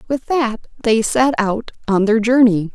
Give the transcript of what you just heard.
With that, they set out on their journey.